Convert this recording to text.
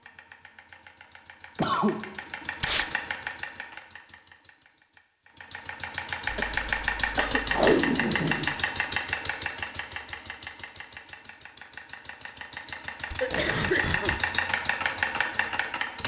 (no speech)